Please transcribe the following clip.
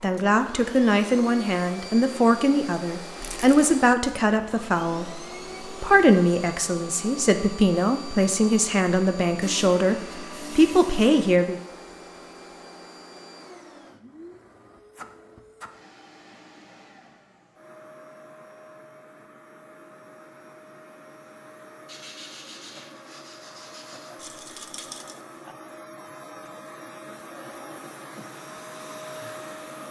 Danglars took the knife in one hand and the fork in the other, and was about to cut up the fowl. "Pardon me, Excellency," said Peppino, placing his hand on the banker's shoulder. "People pay here."